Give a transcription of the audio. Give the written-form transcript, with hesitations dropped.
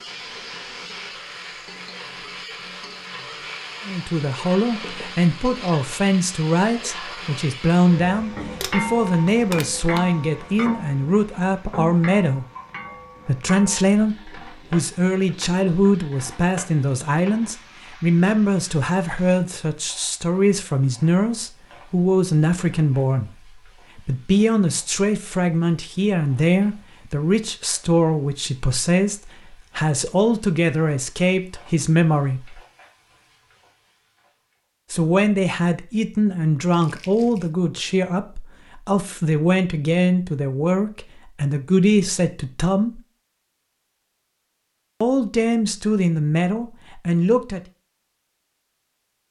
into the hollow and put our fence to rights, which is blown down, before the neighbor's swine get in and root up our meadow. The translator, whose early childhood was passed in those islands, remembers to have heard such stories from his nurse, who was an African born. But beyond a stray fragment here and there, the rich store which she possessed has altogether escaped his memory. So when they had eaten and drunk all the good cheer up, off they went again to their work, and the goody said to Tom, "Old Dame stood in the meadow and looked at